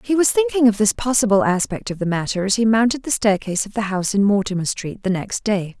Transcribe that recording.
He was thinking of this possible aspect of the matter as he mounted the staircase of the house in Mortimer Street the next day.